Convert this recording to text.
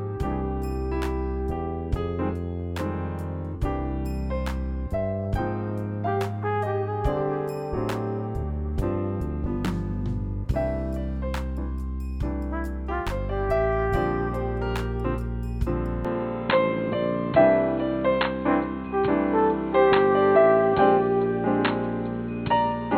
(no speech)